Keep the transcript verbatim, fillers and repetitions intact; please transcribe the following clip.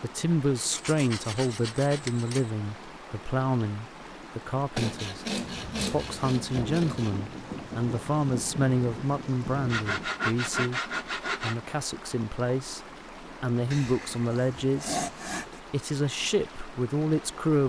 The timbers strain to hold the dead and the living, the ploughmen, the carpenters, fox-hunting gentlemen, and the farmers smelling of mutton brandy, greasy, and the cassocks in place, and the hymn books on the ledges. It is a ship with all its crew